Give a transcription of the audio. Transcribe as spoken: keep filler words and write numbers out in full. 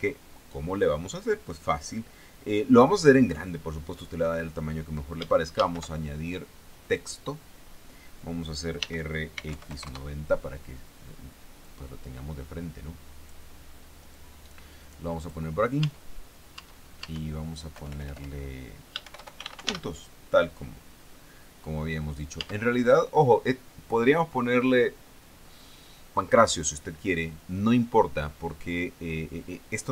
que, ¿cómo le vamos a hacer? Pues fácil. Eh, lo vamos a hacer en grande, por supuesto. Usted le va a dar el tamaño que mejor le parezca. Vamos a añadir texto. Vamos a hacer R X noventa para que pues, lo tengamos de frente, ¿no? Lo vamos a poner por aquí. Y vamos a ponerle puntos, tal como, como habíamos dicho. En realidad, ojo, eh, podríamos ponerle Pancracio si usted quiere. No importa, porque eh, eh, esto